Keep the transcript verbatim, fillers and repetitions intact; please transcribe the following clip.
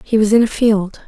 He was in a field.